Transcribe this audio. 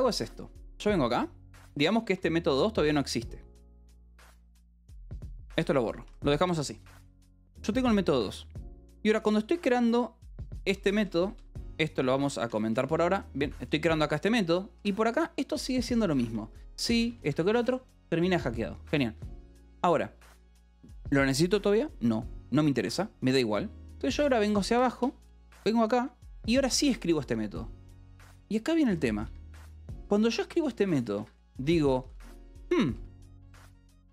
hago es esto. Yo vengo acá. Digamos que este método 2 todavía no existe. Esto lo borro. Lo dejamos así. Yo tengo el método 2. Y ahora cuando estoy creando este método, esto lo vamos a comentar por ahora. Bien, estoy creando acá este método. Y por acá esto sigue siendo lo mismo. Sí, esto que el otro, termina hackeado. Genial. Ahora, ¿lo necesito todavía? No, no me interesa. Me da igual. Entonces yo ahora vengo hacia abajo. Vengo acá. Y ahora sí escribo este método. Y acá viene el tema. Cuando yo escribo este método, digo,